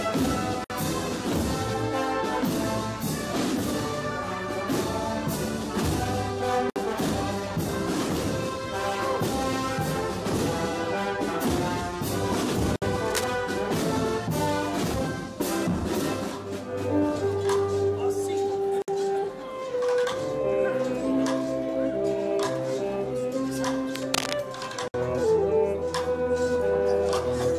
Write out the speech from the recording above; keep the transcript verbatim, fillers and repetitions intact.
(no speech)